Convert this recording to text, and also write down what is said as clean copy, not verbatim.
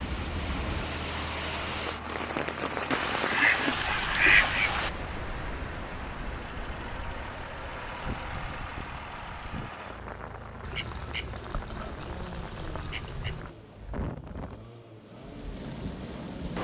(no speech)